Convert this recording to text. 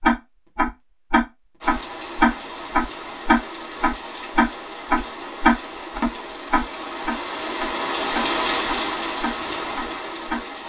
(no speech)